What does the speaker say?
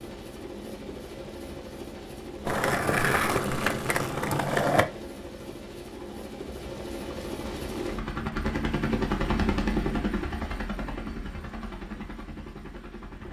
(no speech)